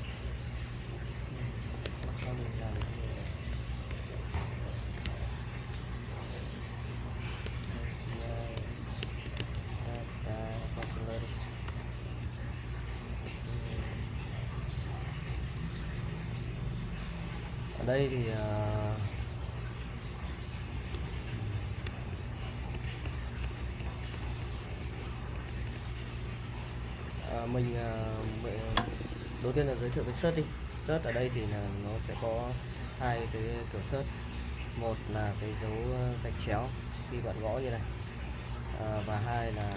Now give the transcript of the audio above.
Ở đây thì mình đầu tiên là giới thiệu cái search đi. Search ở đây thì là nó sẽ có hai cái kiểu search. Một là cái dấu gạch chéo khi bạn gõ như này, và hai là